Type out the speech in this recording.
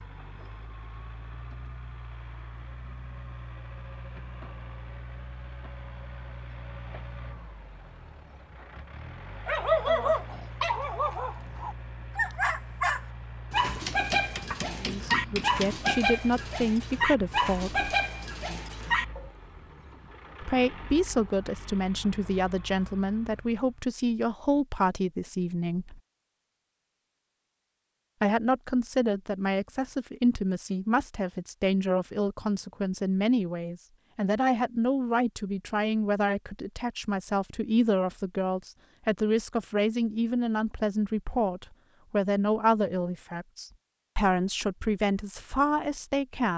But yet she did not think he could have called. Pray be so good as to mention to the other gentlemen that we hope to see your whole party this evening. I had not considered that my excessive intimacy must have its danger of ill consequence in many ways, and that I had no right to be trying whether I could attach myself to either of the girls, at the risk of raising even an unpleasant report, were there no other ill effects. Parents should prevent as far as they can